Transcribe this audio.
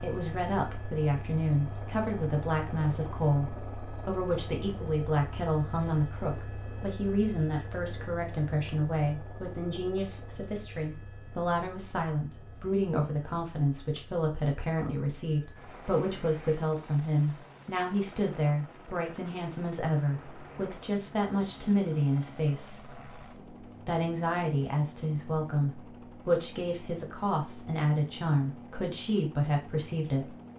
It was redd up for the afternoon, covered with a black mass of coal, over which the equally black kettle hung on the crook, but he reasoned that first correct impression away with ingenious sophistry. The latter was silent, brooding over the confidence which Philip had apparently received, but which was withheld from him. Now he stood there, bright and handsome as ever, with just that much timidity in his face, that anxiety as to his welcome, which gave his accost an added charm, could she but have perceived it.